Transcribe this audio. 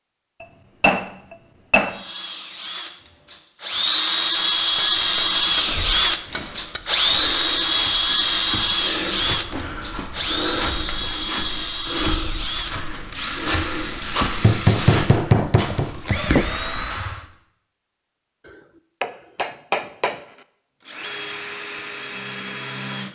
(no speech)